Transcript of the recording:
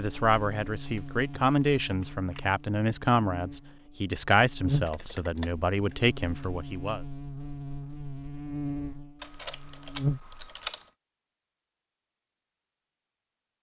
This robber had received great commendations from the captain and his comrades. He disguised himself so that nobody would take him for what he was.